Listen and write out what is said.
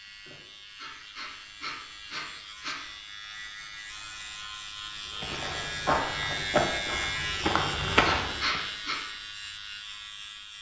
(no speech)